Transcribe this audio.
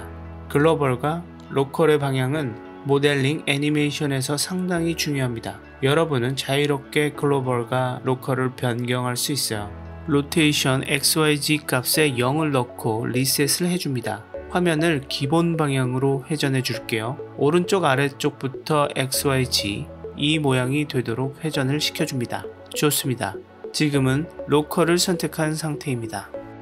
글로벌과 로컬의 방향은 모델링 애니메이션에서 상당히 중요합니다. 여러분은 자유롭게 글로벌과 로컬을 변경할 수 있어요. 로테이션 XYZ 값에 0을 넣고 리셋을 해줍니다. 화면을 기본 방향으로 회전해 줄게요. 오른쪽 아래쪽부터 XYZ 이 모양이 되도록 회전을 시켜줍니다. 좋습니다. 지금은 로컬을 선택한 상태입니다.